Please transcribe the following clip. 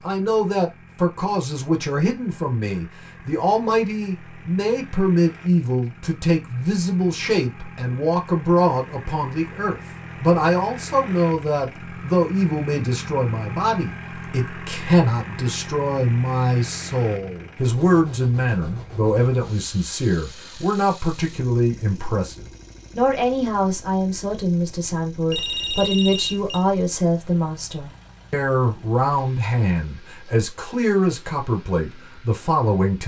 I know that for causes which are hidden from me, the Almighty may permit evil to take visible shape and walk abroad upon the earth. But I also know that though evil may destroy my body, it cannot destroy my soul. His words and manner, though evidently sincere, were not particularly impressive. Nor any house, I am certain, Mr. Sandford, but in which you are yourself the master. Bare, round hand, as clear as copperplate, the following